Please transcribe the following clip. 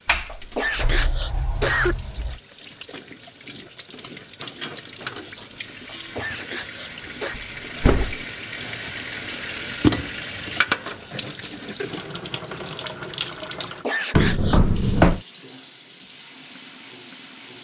(no speech)